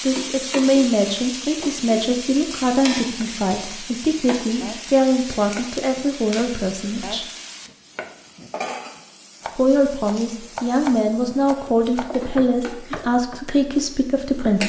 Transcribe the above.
It's the main matching, and this matching feeling rather undignified, and dignity very important to every royal personage. Royal promised, the young man was now called into the palace and asked to take his pick of the princess.